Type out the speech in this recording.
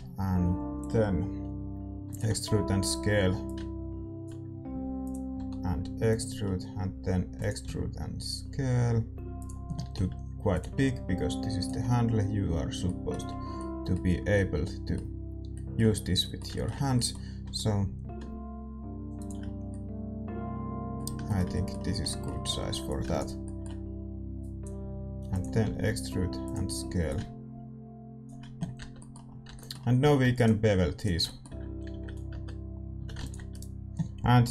and then extrude and scale, and extrude, and then extrude and scale to quite big, because this is the handle. You are supposed to be able to use this with your hands. So I think this is good size for that. And then extrude and scale. And now we can bevel these. And